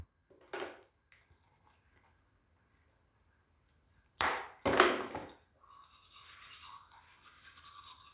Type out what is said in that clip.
(no speech)